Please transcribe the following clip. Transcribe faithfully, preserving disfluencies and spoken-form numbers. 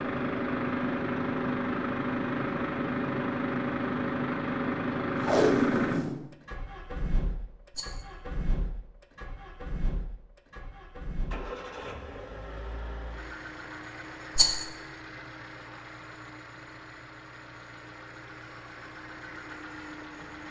(no speech)